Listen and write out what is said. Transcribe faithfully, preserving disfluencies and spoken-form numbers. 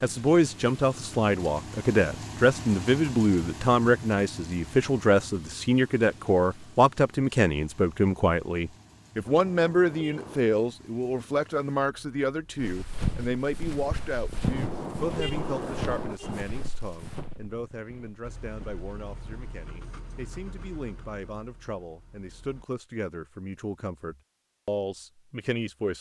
As the boys jumped off the slidewalk, a cadet, dressed in the vivid blue that Tom recognized as the official dress of the Senior Cadet Corps, walked up to McKenny and spoke to him quietly. If one member of the unit fails, it will reflect on the marks of the other two, and they might be washed out too. Both having felt the sharpness of Manning's tongue, and both having been dressed down by Warrant Officer McKenny, they seemed to be linked by a bond of trouble, and they stood close together for mutual comfort. Balls, McKenny's voice